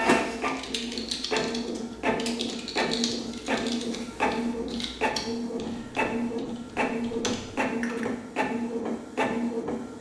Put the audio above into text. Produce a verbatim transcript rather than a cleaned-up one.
(no speech)